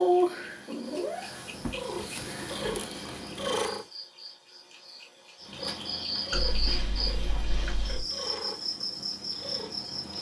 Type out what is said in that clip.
(no speech)